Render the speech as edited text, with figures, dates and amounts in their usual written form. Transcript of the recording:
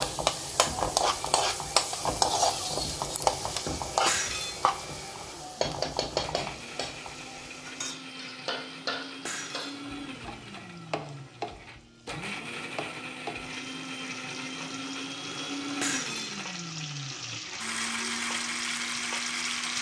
(no speech)